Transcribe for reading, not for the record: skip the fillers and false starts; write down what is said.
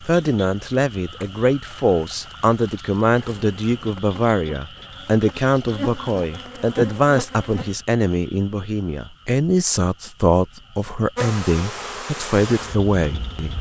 Ferdinand levied a great force under the command of the Duke of Bavaria and the Count of Bucquoy, and advanced upon his enemy in Bohemia. Any sad thought of her ending had faded away.